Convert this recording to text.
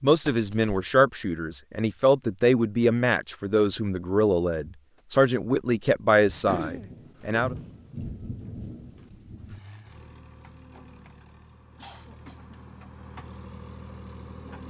Most of his men were sharpshooters, and he felt that they would be a match for those whom the guerrilla led. Sergeant Whitley kept by his side, and out of...